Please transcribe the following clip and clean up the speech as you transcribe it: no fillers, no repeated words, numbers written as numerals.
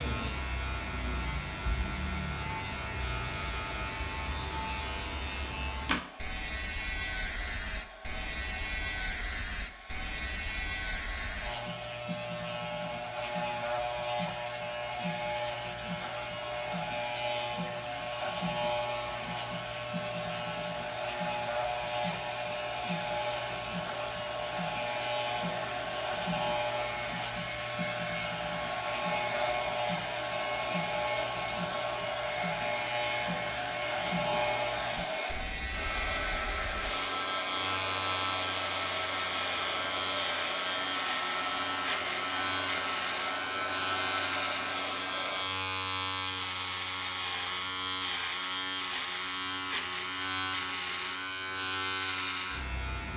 (no speech)